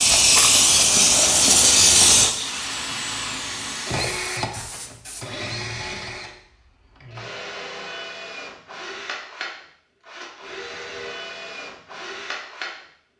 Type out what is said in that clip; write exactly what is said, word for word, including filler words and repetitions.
(no speech)